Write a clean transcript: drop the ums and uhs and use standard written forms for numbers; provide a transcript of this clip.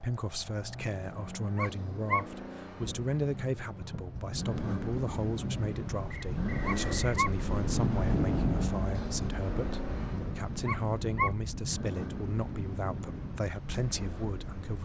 Pencroff's first care after unloading the raft was to render the cave habitable by stopping up all the holes which made it draughty. "We shall certainly find some way of making a fire," said Herbert. "Captain Harding or Mr. Spilett will not be without them. They have plenty of wood and could